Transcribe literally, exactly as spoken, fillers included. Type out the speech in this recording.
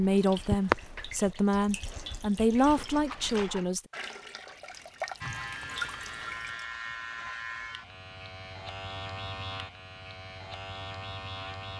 made of them, said the man, and they laughed like children as they...